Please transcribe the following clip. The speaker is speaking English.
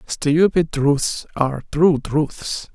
Stupid truths are true truths.